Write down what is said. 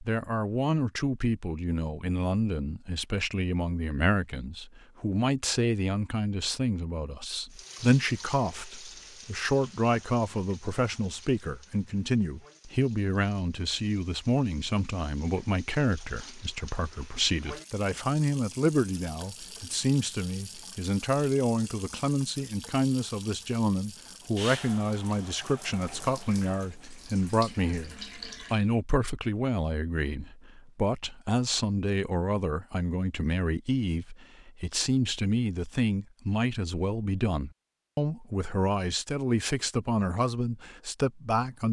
There are 1 or 2 people, you know, in London, especially among the Americans, who might say the unkindest things about us." Then she coughed, the short, dry cough of a professional speaker, and continued. "He'll be around to see you this morning sometime about my character," Mr. Parker proceeded. "That I find him at liberty now, it seems to me, is entirely owing to the clemency and kindness of this gentleman who recognized my description at Scotland Yard and brought me here." "I know perfectly well," I agreed. "But, as some day or other I'm going to marry Eve, it seems to me the thing might as well be done." With her eyes steadily fixed upon her husband, stepped back